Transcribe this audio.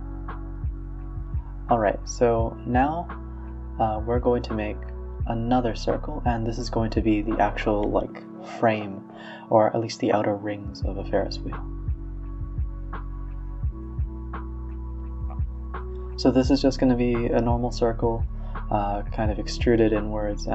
Alright, so now we're going to make another circle, and this is going to be the actual like frame, or at least the outer rings of a Ferris wheel. So this is just going to be a normal circle, kind of extruded inwards